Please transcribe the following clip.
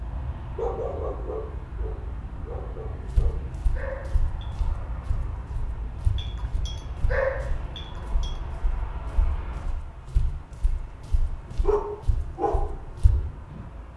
(no speech)